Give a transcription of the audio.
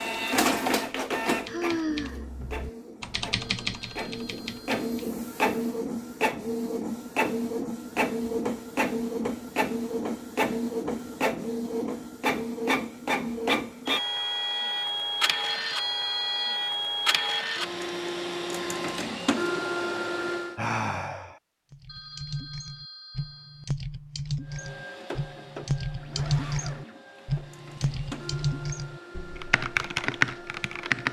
(no speech)